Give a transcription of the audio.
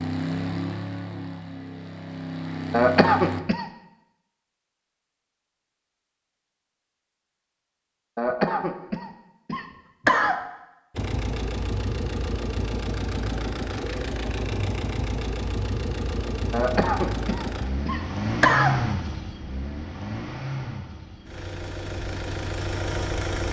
(no speech)